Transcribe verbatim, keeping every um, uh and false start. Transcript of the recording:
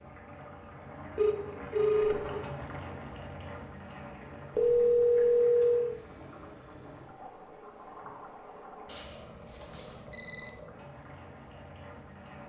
(no speech)